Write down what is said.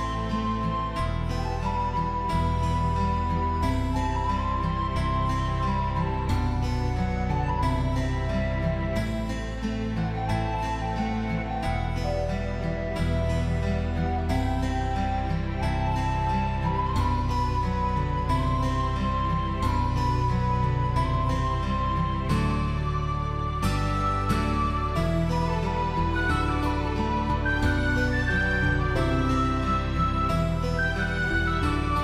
(no speech)